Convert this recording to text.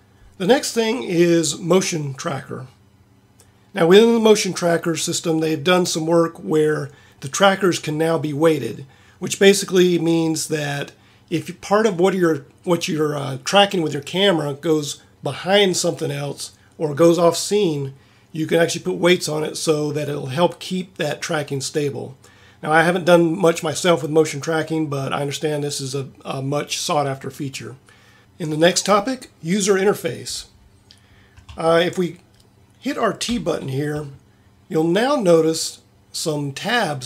The next thing is Motion Tracker. Now within the Motion Tracker system, they've done some work where the trackers can now be weighted, which basically means that if part of what you're tracking with your camera goes behind something else or goes off scene, you can actually put weights on it so that it'll help keep that tracking stable. Now I haven't done much myself with motion tracking, but I understand this is a much sought after feature. In the next topic, user interface. If we hit our T button here, you'll now notice some tabs